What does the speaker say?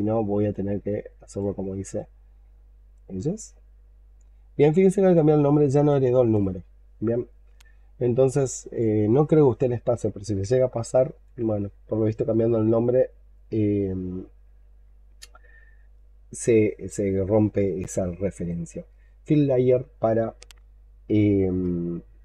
no voy a tener que hacerlo como dice ellos. Bien, fíjense que al cambiar el nombre ya no heredó el número. Bien, entonces no creo que a usted les pase, pero si les llega a pasar, bueno, por lo visto cambiando el nombre se rompe esa referencia. Field layer para